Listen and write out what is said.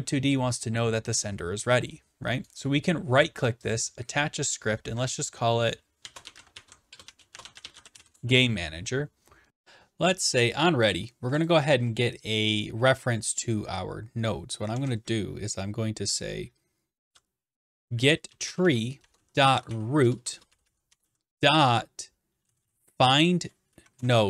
2D wants to know that the sender is ready, right? So we can right click this, attach a script, and let's just call it Game Manager. Let's say on ready, we're going to go ahead and get a reference to our node. So what I'm going to do is I'm going to say get tree.root.find node.